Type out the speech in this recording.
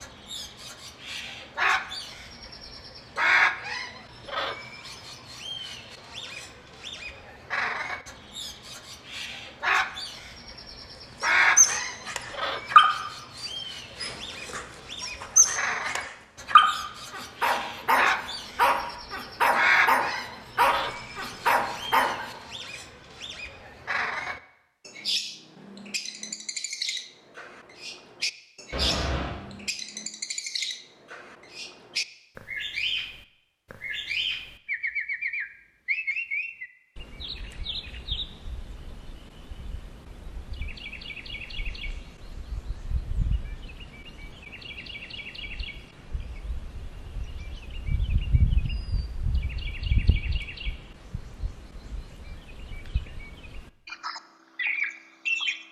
(no speech)